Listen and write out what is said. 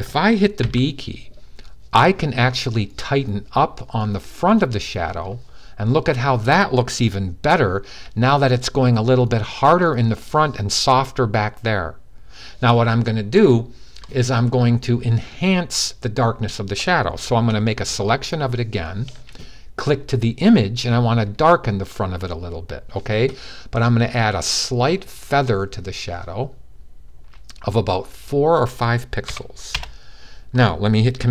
If I hit the B key, I can actually tighten up on the front of the shadow, and look at how that looks even better now that it's going a little bit harder in the front and softer back there. Now what I'm going to do is I'm going to enhance the darkness of the shadow. So I'm going to make a selection of it again, click to the image, and I want to darken the front of it a little bit, okay? But I'm going to add a slight feather to the shadow of about 4 or 5 pixels. Now let me hit